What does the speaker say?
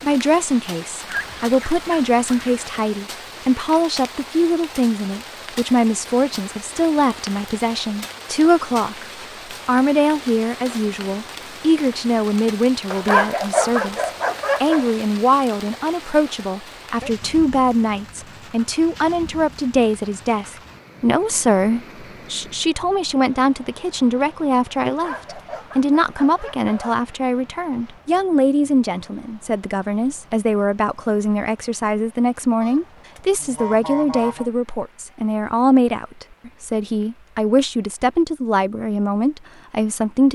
My dressing case. I will put my dressing case tidy and polish up the few little things in it which my misfortunes have still left in my possession. 2 o'clock. Armadale here, as usual, eager to know when Midwinter will be at his service, angry and wild and unapproachable after 2 bad nights and 2 uninterrupted days at his desk. No, sir. She told me she went down to the kitchen directly after I left, and did not come up again until after I returned. Young ladies and gentlemen, said the governess, as they were about closing their exercises the next morning, this is the regular day for the reports, and they are all made out. Said he, I wish you to step into the library a moment. I have something to